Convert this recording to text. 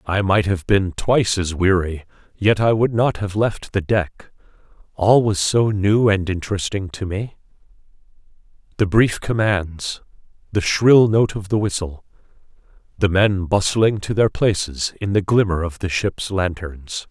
I might have been twice as weary, yet I would not have left the deck. All was so new and interesting to me. The brief commands, the shrill note of the whistle, the men bustling to their places in the glimmer of the ship's lanterns.